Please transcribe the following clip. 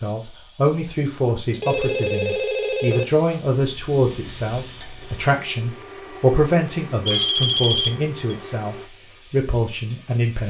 only through forces operative in it, either drawing others towards itself, attraction, or preventing others from forcing into itself, repulsion and impenetration.